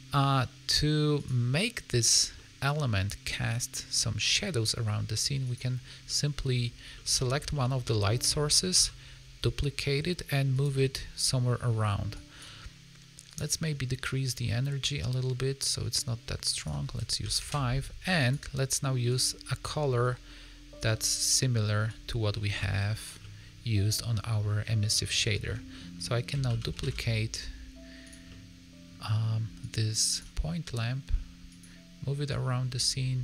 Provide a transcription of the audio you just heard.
To make this element cast some shadows around the scene, we can simply select one of the light sources, duplicate it, and move it somewhere around. Let's maybe decrease the energy a little bit so it's not that strong. Let's use 5, and let's now use a color that's similar to what we have used on our emissive shader. So I can now duplicate this point lamp, move it around the scene,